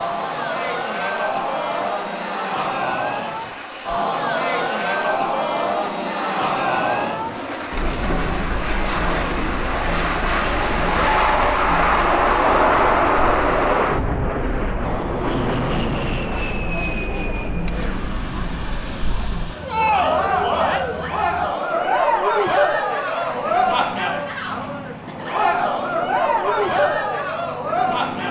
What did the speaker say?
(no speech)